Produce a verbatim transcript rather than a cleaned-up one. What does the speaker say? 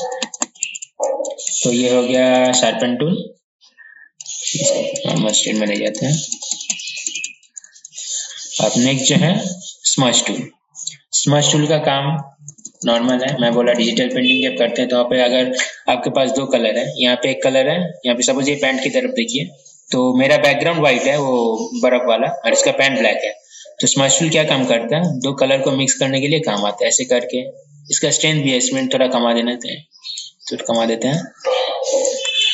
तो ये हो गया शार्पन टूल। स्मच टूल में ले जाते हैं। अब नेक्स्ट जो है स्मच टूल। स्मच टूल का काम नॉर्मल है। मैं बोला डिजिटल पेंटिंग जब करते हैं तो यहाँ पे अगर आपके पास दो कलर है, यहाँ पे एक कलर है, यहाँ पे सपोज ये पैंट की तरफ देखिए, तो मेरा बैकग्राउंड व्हाइट है वो बर्फ वाला और इसका पैंट ब्लैक है। तो स्मच टूल क्या काम करता है, दो कलर को मिक्स करने के लिए काम आता है। ऐसे करके इसका स्ट्रेंथ भी है, इसमें थोड़ा कमा देना है तो कमा देते हैं।